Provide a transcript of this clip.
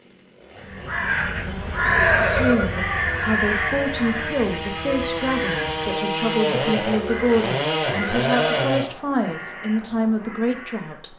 Soon how they fought and killed the fierce dragon that had troubled the people of the border and put out the forest fires in the time of the great drought.